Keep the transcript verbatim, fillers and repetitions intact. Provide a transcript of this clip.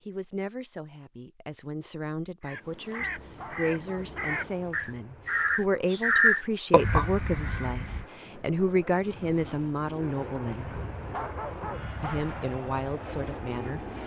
He was never so happy as when surrounded by butchers, grazers, and salesmen who were able to appreciate the work of his life and who regarded him as a model nobleman. Him in a wild sort of manner,